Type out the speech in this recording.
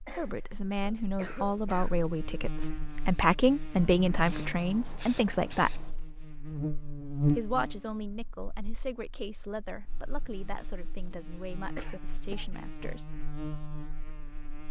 Herbert is a man who knows all about railway tickets, and packing, and being in time for trains, and things like that. His watch is only nickel and his cigarette case leather, but luckily that sort of thing doesn't weigh much with the station masters.